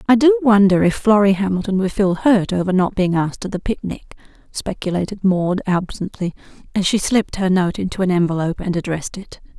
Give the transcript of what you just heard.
"I do wonder if Florrie Hamilton will feel hurt over not being asked to the picnic," speculated Maud absently, as she slipped her note into an envelope and addressed it.